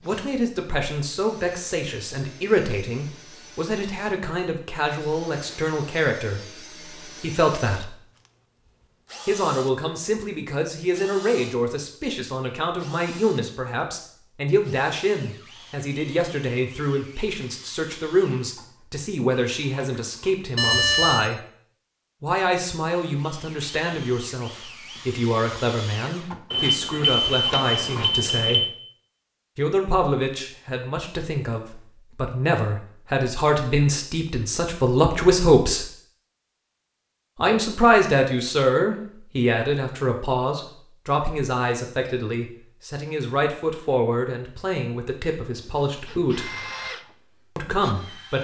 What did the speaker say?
What made his depression so vexatious and irritating was that it had a kind of casual, external character. He felt that. His honor will come simply because he is in a rage or suspicious on account of my illness, perhaps, and he'll dash in, as he did yesterday, through impatience to search the rooms, to see whether she hasn't escaped him on the sly. Why I smile you must understand of yourself, if you are a clever man, his screwed-up left eye seemed to say. Fyodor Pavlovitch had much to think of, but never had his heart been steeped in such voluptuous hopes. "I am surprised at you, sir," he added after a pause, dropping his eyes affectedly, setting his right foot forward and playing with the tip of his polished boot. "Come, but